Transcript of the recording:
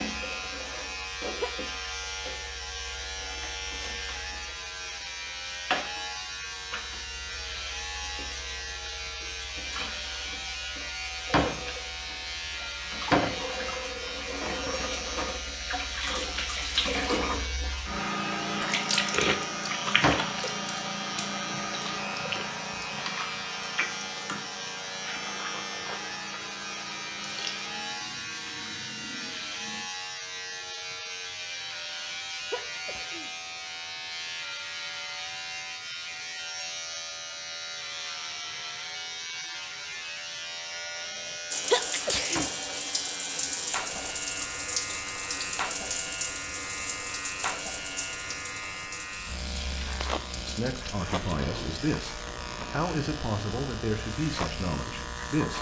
Next occupying us is this. How is it possible that there should be such knowledge? This